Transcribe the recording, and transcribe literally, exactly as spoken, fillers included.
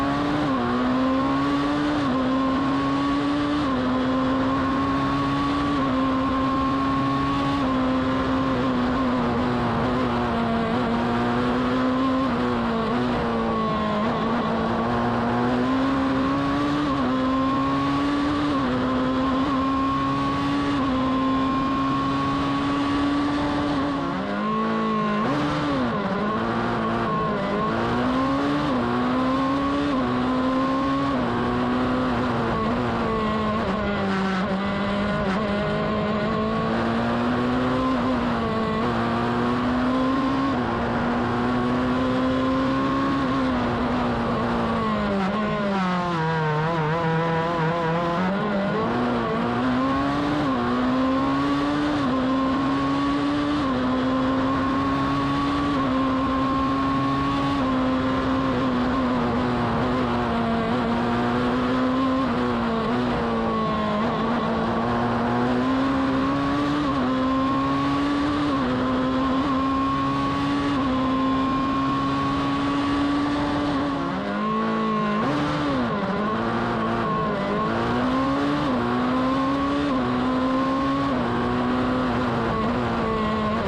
(no speech)